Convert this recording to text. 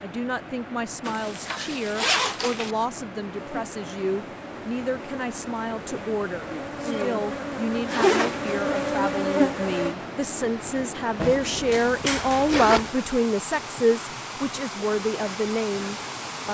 I do not think my smiles cheer, or the loss of them depresses you. Neither can I smile to order. Still, you need have no fear of traveling with me. The senses have their share in all love between the sexes, which is worthy of the name.